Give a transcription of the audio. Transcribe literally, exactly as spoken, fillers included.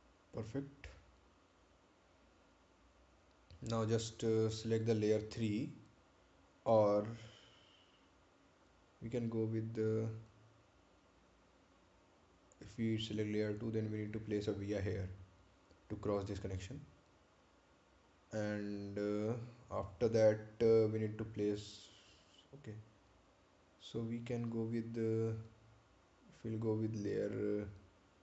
Perfect. Now just uh, select the layer three, or we can go with the, if we select layer two, then we need to place a via here to cross this connection, and uh, after that uh, we need to place, okay, so we can go with the, if we'll go with layer uh,